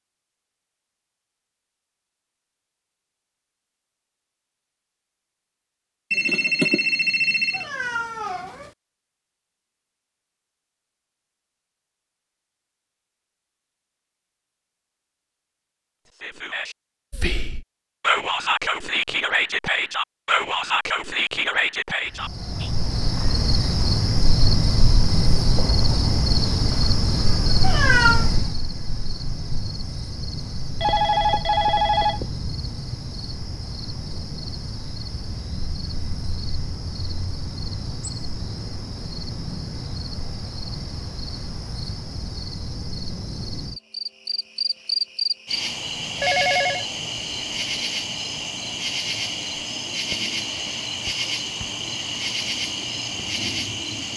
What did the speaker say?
(no speech)